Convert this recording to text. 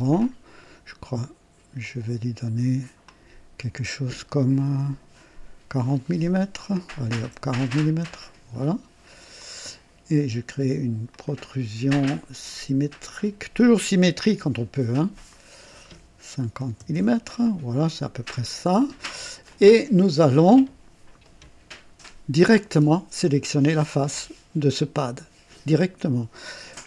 Je crois, je vais lui donner quelque chose comme 40 mm. Allez hop, 40 mm, voilà. Et je crée une protrusion symétrique, toujours symétrique quand on peut, hein. 50 mm, voilà, c'est à peu près ça. Et nous allons directement sélectionner la face de ce pad, directement.